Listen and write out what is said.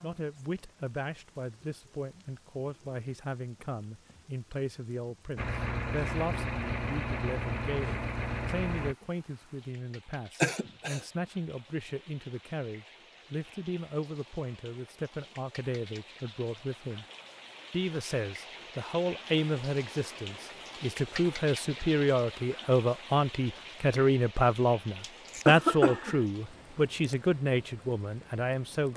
not a whit abashed by the disappointment caused by his having come in place of the old prince, Veslovsky greeted Levin gaily, claiming acquaintance with him in the past, and snatching Obrisha into the carriage, lifted him over the pointer that Stepan Arkadyevitch had brought with him. Diva says the whole aim of her existence is to prove her superiority over Auntie Katerina Pavlovna. That's all true, but she's a good-natured woman, and I am so